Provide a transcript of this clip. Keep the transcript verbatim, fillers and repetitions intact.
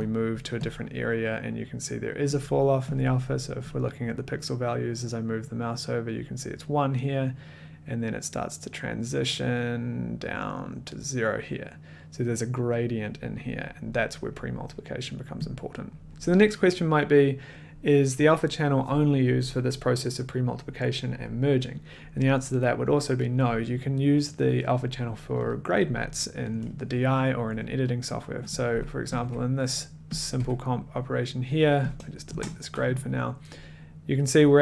We move to a different area and you can see there is a fall off in the alpha. So if we're looking at the pixel values as I move the mouse over, you can see it's one here, and then it starts to transition down to zero here. So there's a gradient in here, and that's where pre-multiplication becomes important. So the next question might be, is the alpha channel only used for this process of pre-multiplication and merging? And the answer to that would also be no. You can use the alpha channel for grade mats in the D I or in an editing software. So for example, in this simple comp operation here, I just delete this grade for now, you can see we're